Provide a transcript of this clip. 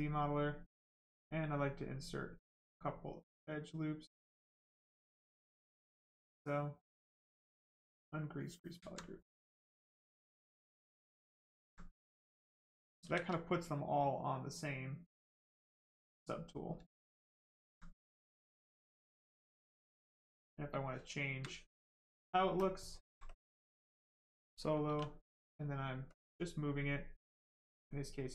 modeler, and I like to insert a couple edge loops. So uncrease grease polygroup. So that kind of puts them all on the same subtool. And if I want to change how it looks, solo, and then I'm just moving it. In this case,